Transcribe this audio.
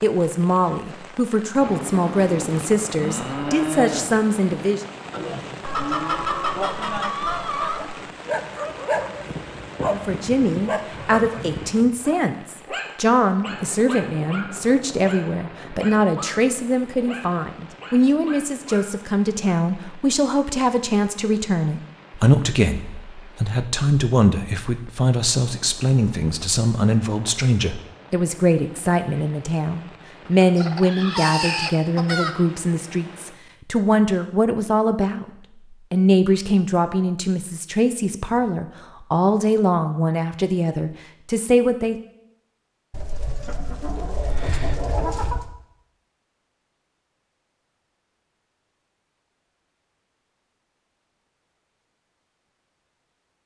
It was Molly, who for troubled small brothers and sisters, did such sums and division. And for Jimmy, out of 18 cents. John, the servant man, searched everywhere, but not a trace of them could he find. When you and Mrs. Joseph come to town, we shall hope to have a chance to return it. I knocked again, and had time to wonder if we'd find ourselves explaining things to some uninvolved stranger. There was great excitement in the town. Men and women gathered together in little groups in the streets to wonder what it was all about. And neighbors came dropping into Mrs. Tracy's parlor all day long, one after the other, to say what they